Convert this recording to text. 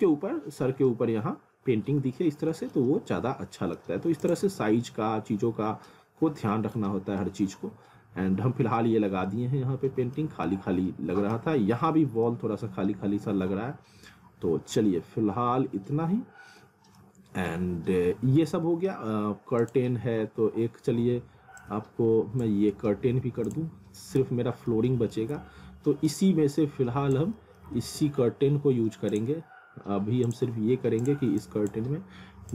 उसके ऊपर सर के ऊपर यहाँ पेंटिंग दिखे इस तरह से, तो वो ज़्यादा अच्छा लगता है। तो इस तरह से साइज का, चीज़ों का को ध्यान रखना होता है हर चीज़ को। एंड हम फिलहाल ये लगा दिए हैं यहाँ पे पेंटिंग, खाली खाली लग रहा था, यहाँ भी वॉल थोड़ा सा खाली खाली सा लग रहा है। तो चलिए फिलहाल इतना ही। एंड ये सब हो गया। कर्टेन है तो एक, चलिए आपको मैं ये कर्टेन भी कर दूं, सिर्फ मेरा फ्लोरिंग बचेगा। तो इसी में से फ़िलहाल हम इसी कर्टेन को यूज करेंगे। अभी हम सिर्फ ये करेंगे कि इस कर्टेन में